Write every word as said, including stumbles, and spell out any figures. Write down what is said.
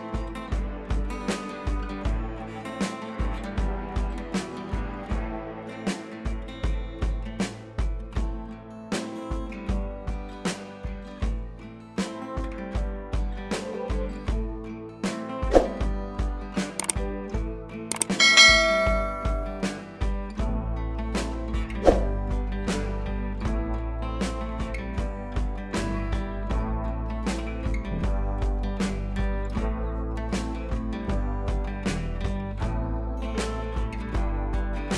(no speech)